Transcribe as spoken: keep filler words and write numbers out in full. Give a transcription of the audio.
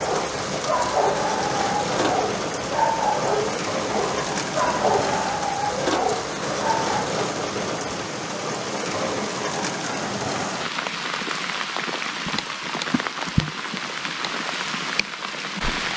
(no speech)